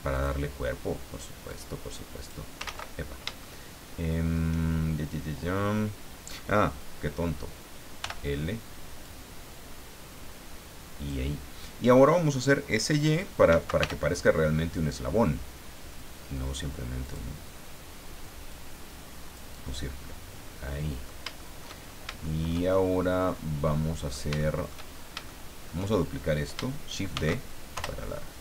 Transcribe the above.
para darle cuerpo, por supuesto. Epa. Qué tonto. L. Y ahí. Y ahora vamos a hacer SY para que parezca realmente un eslabón. No simplemente un círculo. Ahí. Y ahora vamos a duplicar esto. Shift D para la